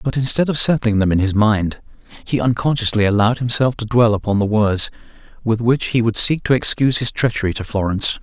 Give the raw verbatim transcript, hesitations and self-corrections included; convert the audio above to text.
But instead of settling them in his mind, he unconsciously allowed himself to dwell upon the words with which he would seek to excuse his treachery to Florence.